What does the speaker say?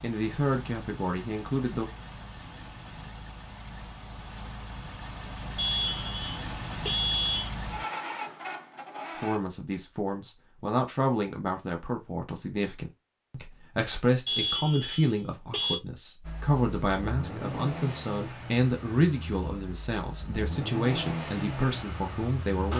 In the third category, he included the performance of these forms, without troubling about their purport or significance, expressed a common feeling of awkwardness, covered by a mask of unconcern and ridicule of themselves, their situation, and the person for whom they were working.